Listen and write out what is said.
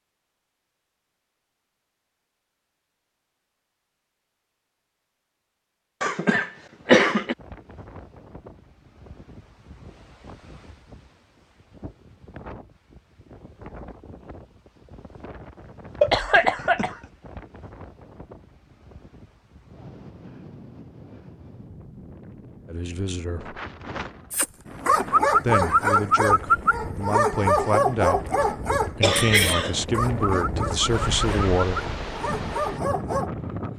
His visitor. Then, with a jerk, the monoplane flattened out and came like a skimming bird to the surface of the water.